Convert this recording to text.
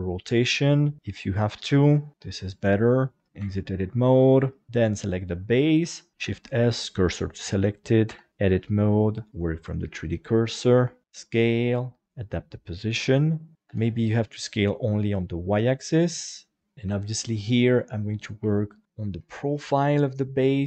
rotation if you have to. This is better. Exit edit mode, then select the base, Shift S, cursor to selected, edit mode, work from the 3D cursor, scale, adapt the position. Maybe you have to scale only on the Y-axis. And obviously here I'm going to work on the profile of the base.